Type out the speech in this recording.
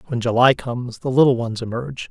When July comes, the little ones emerge,